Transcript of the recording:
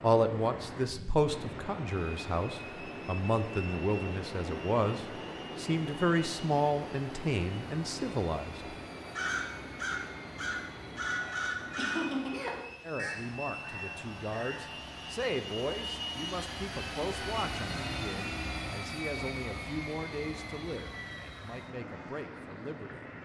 All at once, this post of Conjurer's House, a month in the wilderness as it was, seemed very small and tame and civilized. Eric remarked to the 2 guards, "Say, boys, you must keep a close watch on the kid, as he has only a few more days to live and might make a break for liberty."